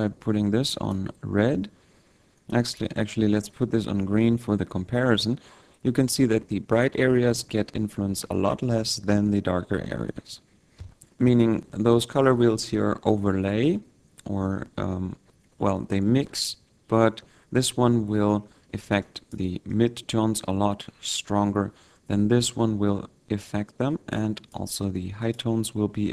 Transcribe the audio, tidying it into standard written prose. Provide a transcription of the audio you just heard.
by putting this on red. Actually, let's put this on green for the comparison. You can see that the bright areas get influence a lot less than the darker areas. Meaning those color wheels here overlay, or, well, they mix, but this one will affect the mid-tones a lot stronger than this one will affect them, and also the high tones will be